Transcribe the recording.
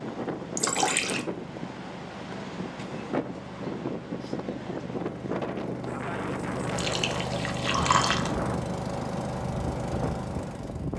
(no speech)